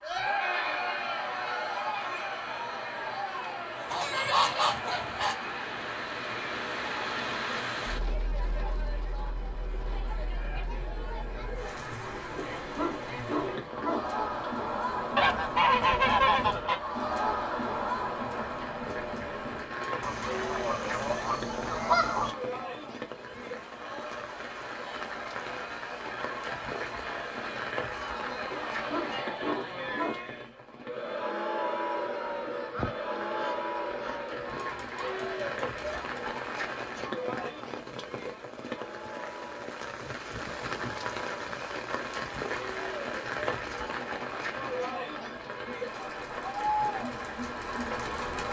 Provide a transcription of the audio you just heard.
(no speech)